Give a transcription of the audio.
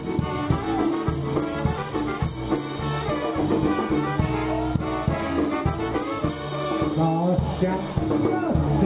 (no speech)